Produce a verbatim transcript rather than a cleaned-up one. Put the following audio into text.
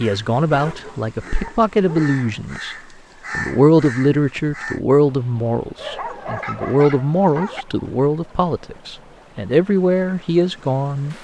He has gone about like a pickpocket of illusions, from the world of literature to the world of morals, and from the world of morals to the world of politics. And everywhere he has gone,